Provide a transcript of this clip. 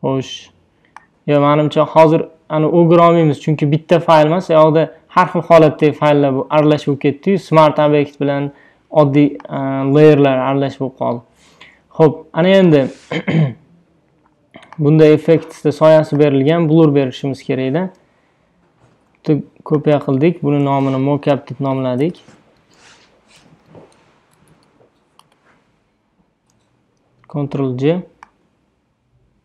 Xo'sh. Ya menimcha hozir ani o'gira olmaymiz, chunki bitta fayl emas, u yoqda har xil holatdagi fayllar bu aralash bo'lib ketdi. Smart Object bilan oddiy layerlar aralash bo'lib qoldi. Xo'p, ana endi bunda effektsda soyasi berilgan, blur berishimiz kerak-da. Kopiya qildik, buni nomini mockup deb nomladik. Ctrl J.